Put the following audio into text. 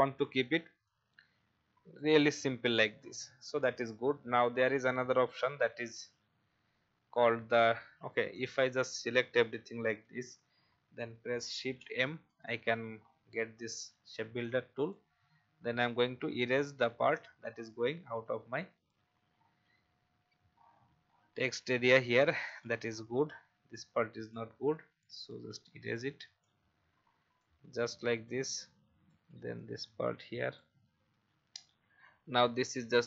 want to keep it really simple like this. So that is good. Now there is another option that is called the if I just select everything like this, then press Shift M, I can get this shape builder tool. Then I am going to erase the part that is going out of my text area here. That is good. This part is not good, so just erase it just like this. Then this part here. Now this is just